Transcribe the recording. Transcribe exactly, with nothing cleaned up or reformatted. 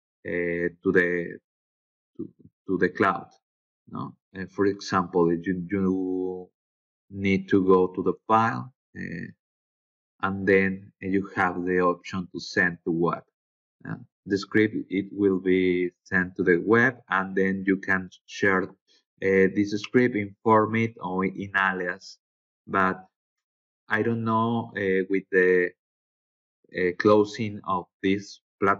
uh, to the to, to the cloud. No, uh, for example, if you, you need to go to the file, uh, and then you have the option to send to web. Uh, the script, it will be sent to the web, and then you can share uh, this script in Formit or in Alias. But I don't know uh, with the uh, closing of this platform